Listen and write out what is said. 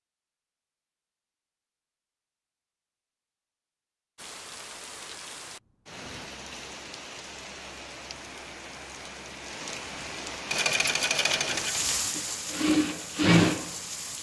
(no speech)